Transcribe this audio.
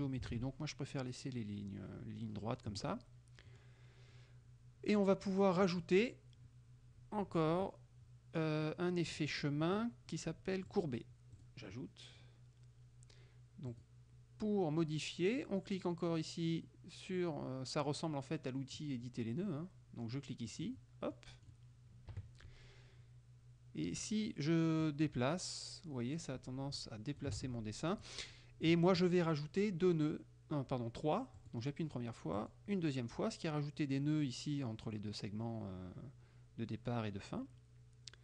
géométrie. Donc moi je préfère laisser les lignes droites comme ça. Et on va pouvoir rajouter encore un effet chemin qui s'appelle courbé. J'ajoute. Donc pour modifier, on clique encore ici sur... ça ressemble en fait à l'outil éditer les nœuds. Hein. Donc je clique ici, hop. Et si je déplace, vous voyez, ça a tendance à déplacer mon dessin. Et moi je vais rajouter 3. Donc j'appuie une première fois, une deuxième fois, ce qui a rajouté des nœuds ici entre les deux segments de départ et de fin.